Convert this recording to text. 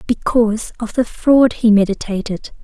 because of the fraud he meditated.